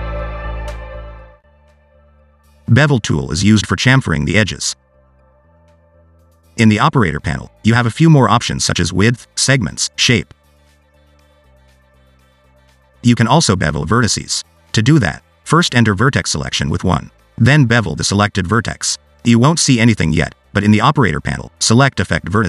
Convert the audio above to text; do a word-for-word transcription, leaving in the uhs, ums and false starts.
Bevel tool is used for chamfering the edges. In the operator panel, you have a few more options such as width, segments, shape. You can also bevel vertices. To do that, first enter vertex selection with one. Then bevel the selected vertex. You won't see anything yet, but in the operator panel, select Effect Vertex.